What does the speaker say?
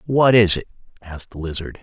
"What is it?" asked the lizard.